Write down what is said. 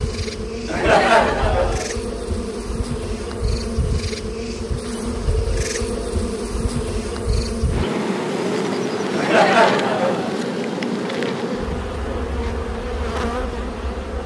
(no speech)